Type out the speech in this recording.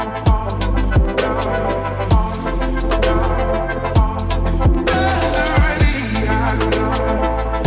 (no speech)